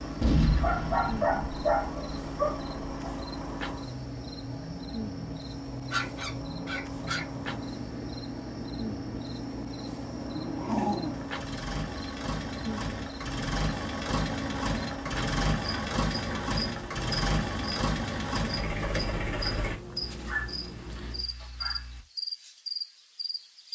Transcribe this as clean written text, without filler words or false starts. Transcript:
(no speech)